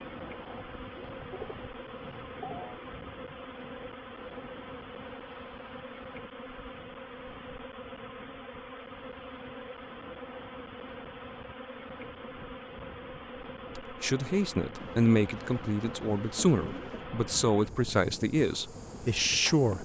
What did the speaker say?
Should hasten it and make it complete its orbit sooner, but so it precisely is. Sure,